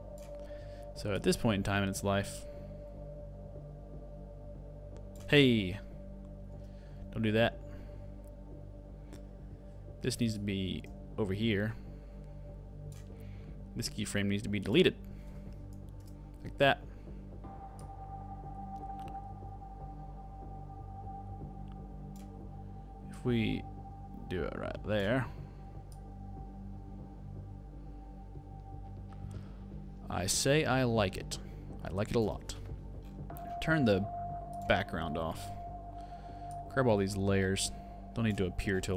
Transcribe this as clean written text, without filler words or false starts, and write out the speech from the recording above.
So at this point in time in its life, hey, don't do that. This needs to be over here. This keyframe needs to be deleted. Like that. If we do it right there, I say I like it. I like it a lot. Turn the background off. Grab all these layers. Don't need to appear till